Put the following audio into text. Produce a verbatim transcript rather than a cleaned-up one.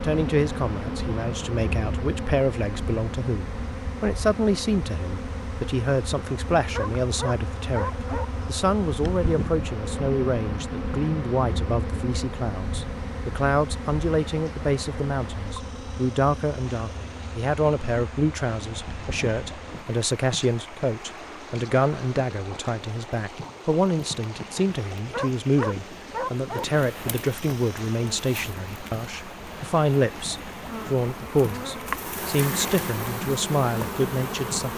Turning to his comrades, he managed to make out which pair of legs belonged to whom, when it suddenly seemed to him that he heard something splash on the other side of the terrace. The sun was already approaching a snowy range that gleamed white above the fleecy clouds. The clouds, undulating at the base of the mountains, grew darker and darker. He had on a pair of blue trousers, a shirt, and a Circassian coat, and a gun and dagger were tied to his back. For one instant it seemed to him that he was moving, and that the terek with the drifting wood remained stationary. Harsh, the fine lips, drawn at the corners, seemed stiffened into a smile of good-natured suffering.